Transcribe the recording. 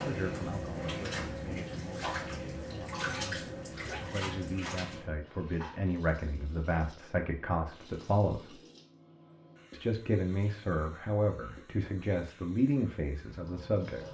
These appetite forbids any reckoning of the vast psychic cost that follows. It's just given may serve, however, to suggest the leading phases of the subject